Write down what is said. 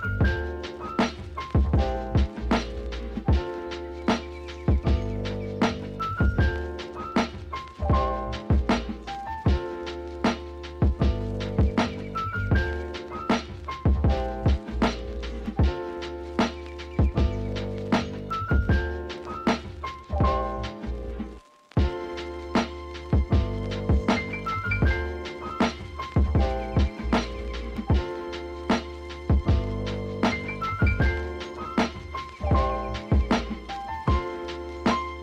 (no speech)